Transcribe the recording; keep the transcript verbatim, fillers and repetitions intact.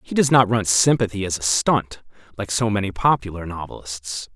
He does not run sympathy as a stunt, like so many popular novelists.